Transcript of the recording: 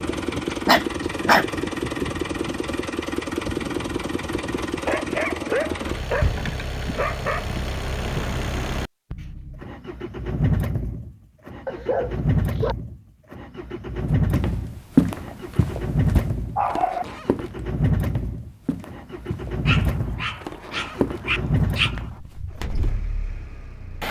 (no speech)